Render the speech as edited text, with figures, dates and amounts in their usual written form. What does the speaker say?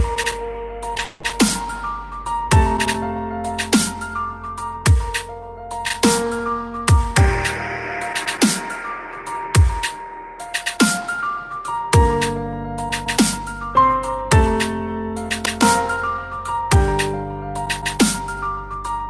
(no speech)